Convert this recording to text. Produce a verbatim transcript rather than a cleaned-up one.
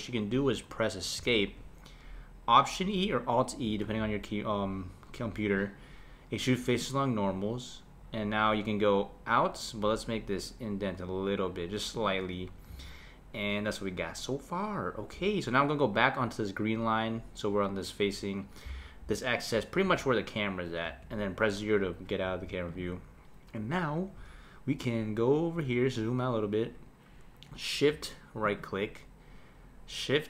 you can do is press escape, Option E or Alt E depending on your key, um, computer. Extrude faces along normals, and now you can go out, but let's make this indent a little bit, just slightly, and that's what we got so far. Okay, so now I'm gonna go back onto this green line, so we're on this facing this access pretty much where the camera is at, and then press zero to get out of the camera view. And now we can go over here, zoom out a little bit, shift right click, shift